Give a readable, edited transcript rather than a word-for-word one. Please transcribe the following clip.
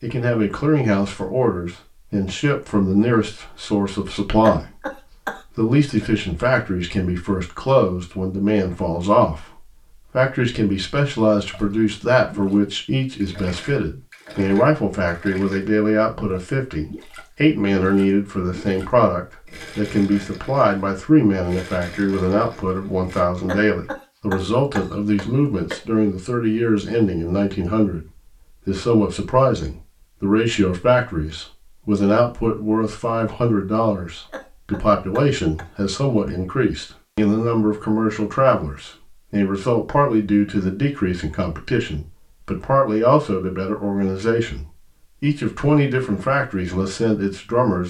It can have a clearinghouse for orders and ship from the nearest source of supply. The least efficient factories can be first closed when demand falls off. Factories can be specialized to produce that for which each is best fitted. In a rifle factory with a daily output of 50, 8 men are needed for the same product that can be supplied by 3 men in a factory with an output of 1,000 daily. The resultant of these movements during the 30 years ending in 1900 is somewhat surprising. The ratio of factories with an output worth $500 to population has somewhat increased in the number of commercial travelers, a result partly due to the decrease in competition, but partly also to better organization. Each of 20 different factories must send its drummers